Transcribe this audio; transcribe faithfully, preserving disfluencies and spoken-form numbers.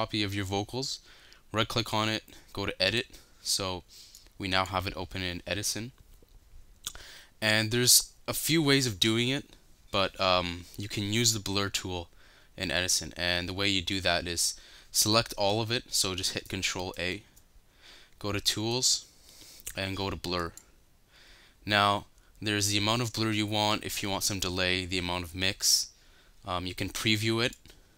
copy of your vocals, right click on it, go to edit. So we now have it open in Edison, and there's a few ways of doing it, but um, you can use the blur tool in Edison, and the way you do that is select all of it. So just hit control A, go to tools, and go to blur. Now there's the amount of blur you want. If you want some delay, the amount of mix, um, you can preview it.